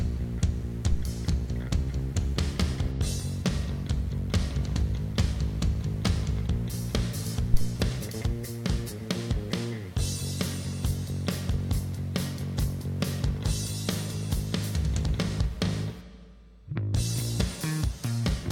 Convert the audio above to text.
(no speech)